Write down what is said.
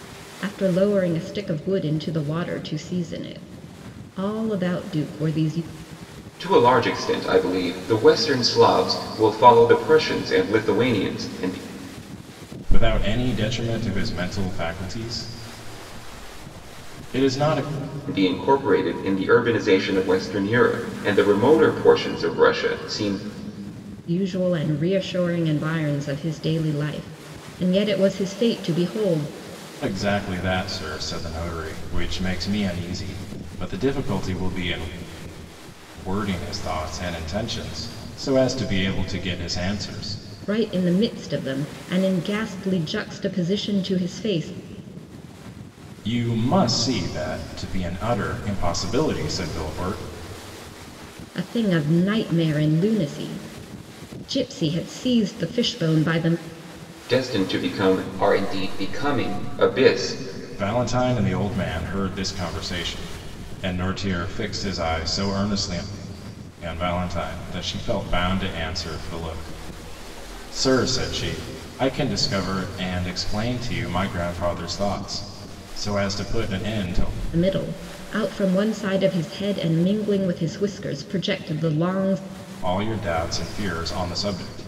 after lowering a stick of wood into the water to season it. All about Duke were these... To a large extent, I believe, the Western Slavs will follow the Prussians and Lithuanians, and... without any detriment to his mental faculties? It is not be incorporated in the urbanization of Western Europe, and the remoter portions of Russia seem... usual and reassuring environs of his daily life, and yet it was his fate to behold... Exactly that, sir, said the notary, which makes me uneasy. But the difficulty will be in wording his thoughts and intentions, so as to be able to get his answers. Right in the midst of them, and in ghastly juxtaposition to his face. You must see that to be an utter impossibility, said Villefort. A thing of nightmare and lunacy. Gypsy had seized the fishbone by the... destined to become, are indeed becoming, abyss. Valentine and the old man heard this conversation, and Noirtier fixed his eyes so earnestly on Valentine that she felt bound to answer for the look. Sir, said she, I can discover and explain to you my grandfather's thoughts, so as to put an end to... The middle, out from one side of his head and mingling with his whiskers, projected the long... all your doubts and fears on the subject.